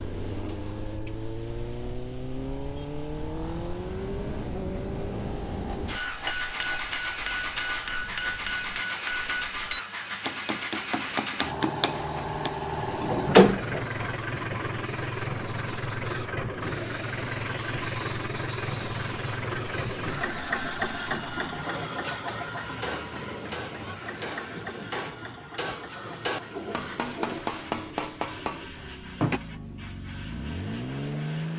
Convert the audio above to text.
(no speech)